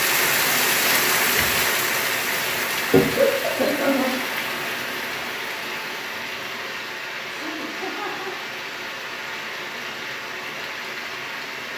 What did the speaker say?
(no speech)